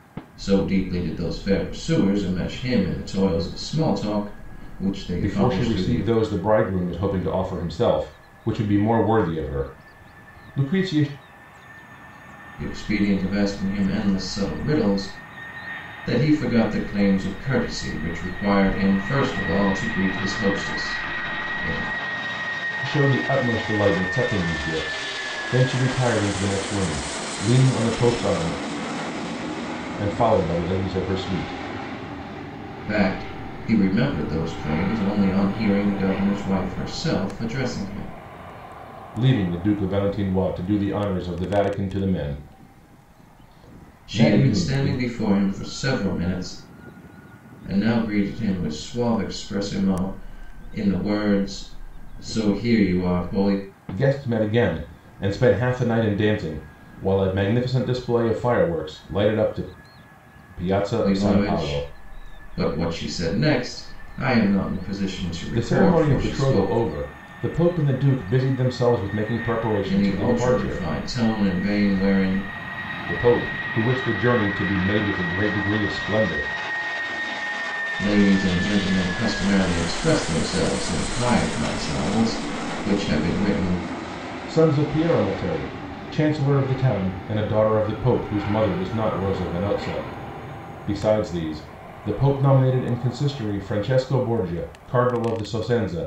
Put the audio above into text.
So deeply did those fair pursuers enmesh him in the toils of small talk, which they before she received those the bridegroom was hoping to offer himself, which would be more worthy of her. Lucrezia, the expedient of asking him endless subtle riddles, that he forgot the claims of courtesy which required him first of all to greet his hostess. She showed the utmost delight in accepting these gifts. Then she retired into the next room, leaning on the Pope's arm, and followed by the ladies of her suite. In fact, he remembered those claims only on hearing the governor's wife herself addressing him. Leaving the Duke of Valentinois to do the honors of the Vatican to the men. She had been standing before him for several minutes, and now greeted him with suave expressement in the words, "So here you are, holy." The guests met again, and spent half the night in dancing, while a magnificent display of fireworks lighted up the Piazza of San Paolo. But what she said next, I am not in a position to report. The ceremony of betrothal over, the Pope and the Duke busied themselves with making preparations for the departure. In the ultra-refined tone and vein wherein the Pope, who wished the journey to be made with a great degree of splendor. Ladies and gentlemen customarily express themselves in quiet consoles, which have been written. Sons of Piero Mattei, Chancellor of the town, and a daughter of the Pope whose mother was not Rosa Venozza. Besides these, the Pope nominated in consistory Francesco Borgia, Cardinal of the Cosenza,